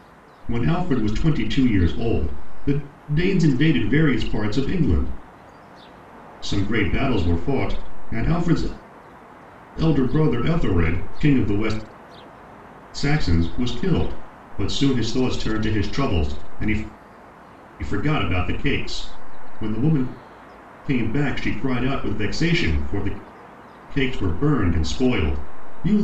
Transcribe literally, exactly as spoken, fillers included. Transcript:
When Halfred was twenty-two years old, the Danes invaded various parts of England. Some great battles were fought, and Alfred's elder brother Ethelred, king of the West Saxons, was killed, but soon his thoughts turned to his troubles, and he, he forgot about the cakes. When the woman came back, she cried out with vexation, for the cakes were burned and spoiled.